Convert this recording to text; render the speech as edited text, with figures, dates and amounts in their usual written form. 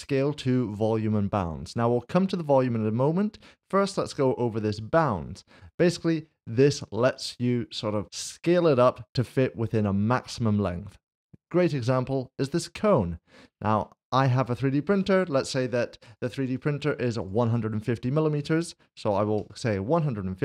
scale to volume and bounds. Now we'll come to the volume in a moment. First, let's go over this bounds. Basically, this lets you sort of scale it up to fit within a maximum length. Great example is this cone. Now, I have a 3D printer. Let's say that the 3D printer is 150 millimeters. So I will say 150